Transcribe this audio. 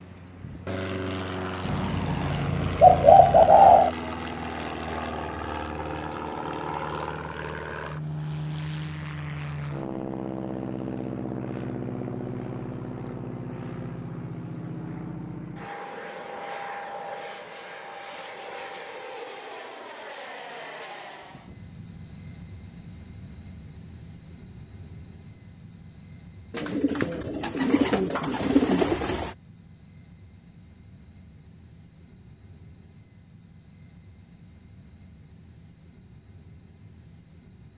(no speech)